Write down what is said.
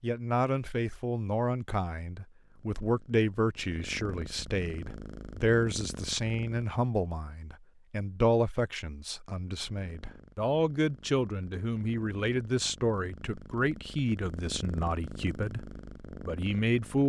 yet not unfaithful nor unkind, with workday virtues surely stayed. Theirs is the sane and humble mind, and dull affections undismayed. All good children to whom he related this story took great heed of this naughty Cupid, but he made fools